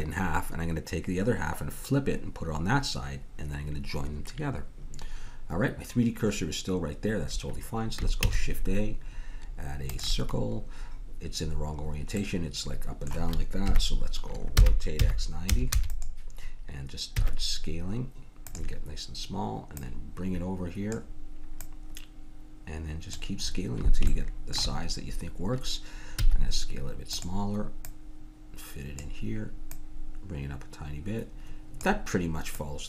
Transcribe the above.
in half, and I'm going to take the other half and flip it and put it on that side, and then I'm going to join them together. All right, my 3D cursor is still right there. That's totally fine. So let's go Shift A, add a circle. It's in the wrong orientation. It's like up and down like that. So let's go rotate X 90 and just start scaling and get nice and small, and then bring it over here, and then just keep scaling until you get the size that you think works. I'm going to scale it a bit smaller, fit it in here, bring it up a tiny bit. That pretty much follows